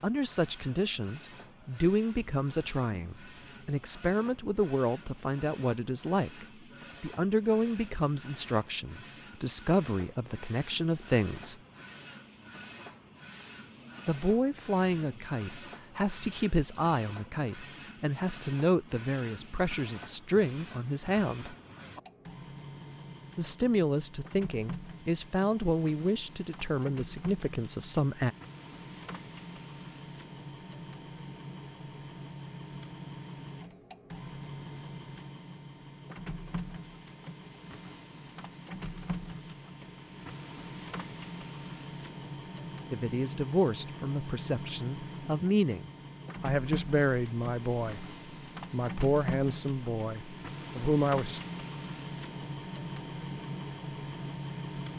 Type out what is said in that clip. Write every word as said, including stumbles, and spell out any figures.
Under such conditions, doing becomes a trying, an experiment with the world to find out what it is like. The undergoing becomes instruction, discovery of the connection of things. The boy flying a kite has to keep his eye on the kite, and has to note the various pressures of the string on his hand. The stimulus to thinking is found when we wish to determine the significance of some act. Activity is divorced from the perception of meaning. I have just buried my boy, my poor handsome boy, of whom I was